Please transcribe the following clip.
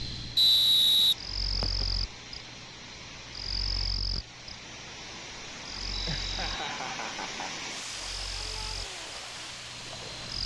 (no speech)